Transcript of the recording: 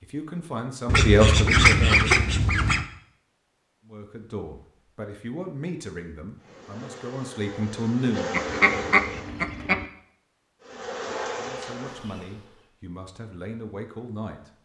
If you can find somebody else to work at dawn. But if you want me to ring them, I must go on sleeping till noon. So much money, you must have lain awake all night.